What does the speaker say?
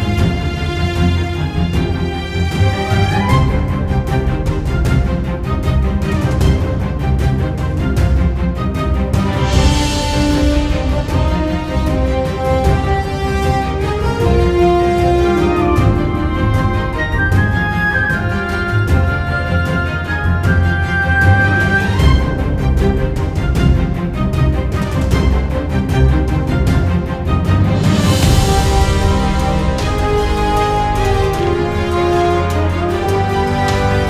(no speech)